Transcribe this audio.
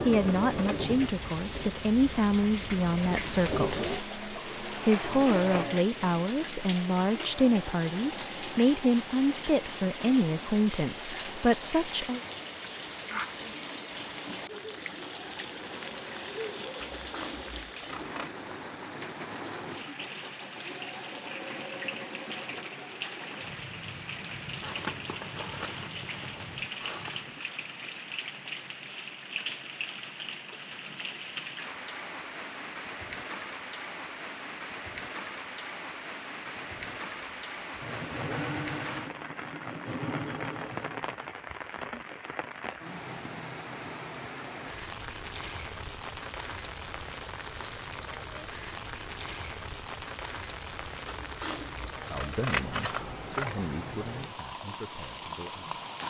He had not much intercourse with any families beyond that circle. His horror of late hours and large dinner parties made him unfit for any acquaintance but such as Al ganun, si Henry put an example for parents to go out.